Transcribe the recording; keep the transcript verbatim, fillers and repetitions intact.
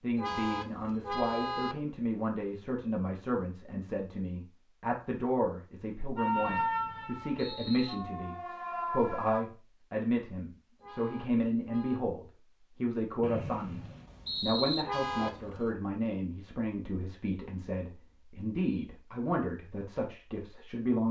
Things being on this wise, there came to me one day certain of my servants, and said to me, At the door is a pilgrim one, who seeketh admission to thee. Quoth I, Admit him. So he came in, and behold, he was a Khorasani. Now when the housemaster heard my name, he sprang to his feet, and said, Indeed, I wondered that such gifts should belong